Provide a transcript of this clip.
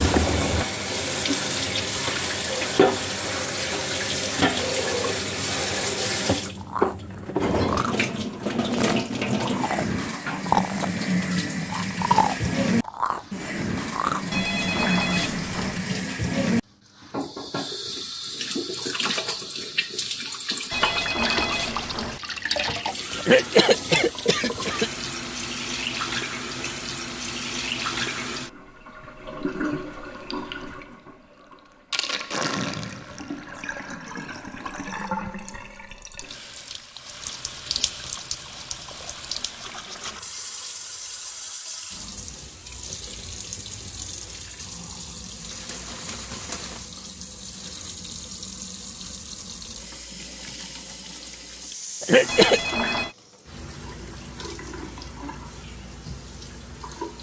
(no speech)